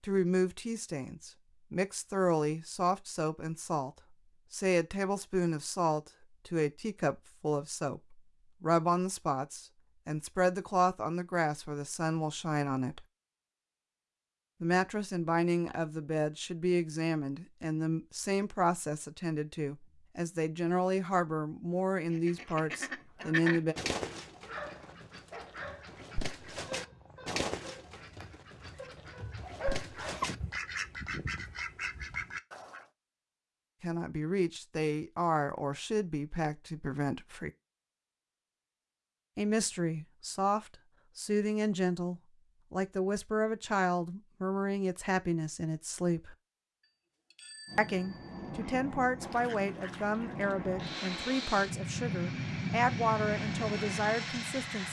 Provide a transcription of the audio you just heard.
To remove tea stains, mix thoroughly soft soap and salt. Say a tablespoon of salt to a teacup full of soap. Rub on the spots and spread the cloth on the grass where the sun will shine on it. The mattress and binding of the bed should be examined and the same process attended to, as they generally harbor more in these parts than in the bed. Cannot be reached, they are or should be packed to prevent freak. A mystery, soft, soothing, and gentle, like the whisper of a child murmuring its happiness in its sleep. Packing. To 10 parts by weight of gum arabic and 3 parts of sugar, add water until the desired consistency.